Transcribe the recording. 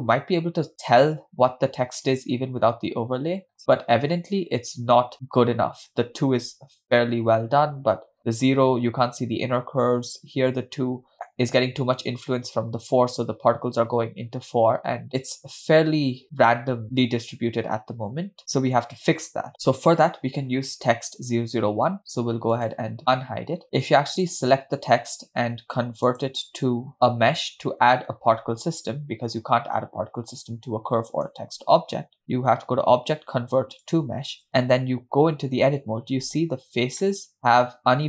might be able to tell what the text is even without the overlay, but evidently it's not good enough. The 2 is fairly well done, but the 0, you can't see the inner curves. Here the 2 is getting too much influence from the 4, so the particles are going into 4, and it's fairly randomly distributed at the moment. So we have to fix that. So for that, we can use text 001. So we'll go ahead and unhide it. If you actually select the text and convert it to a mesh to add a particle system, because you can't add a particle system to a curve or a text object, you have to go to Object, Convert to Mesh, and then you go into the edit mode. You see the faces have uneven